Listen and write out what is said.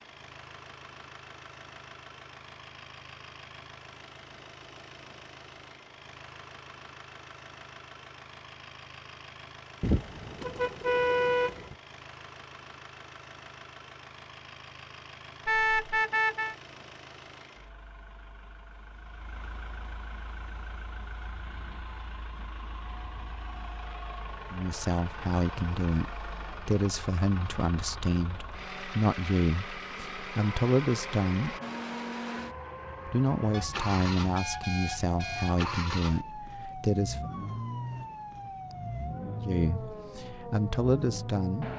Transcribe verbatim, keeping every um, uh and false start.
Himself how he can do it. That is for him to understand, not you. Until it is done, do not waste time in asking yourself how he can do it. That is for you. Until it is done,